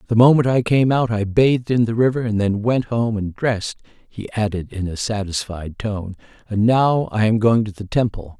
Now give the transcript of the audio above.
The moment I came out, I bathed in the river and then went home and dressed," he added in a satisfied tone. "And now I am going to the temple.